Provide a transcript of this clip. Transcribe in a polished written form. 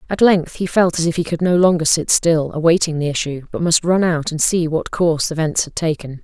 At length he felt as if he could no longer sit still, awaiting the issue, but must run out and see what course events had taken.